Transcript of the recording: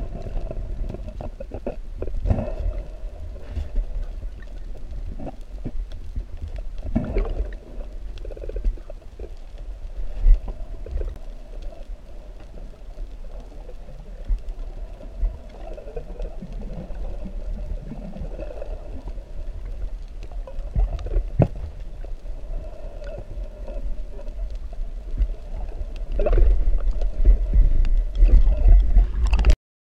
(no speech)